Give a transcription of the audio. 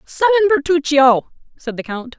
"Summon Bertuccio," said the Count.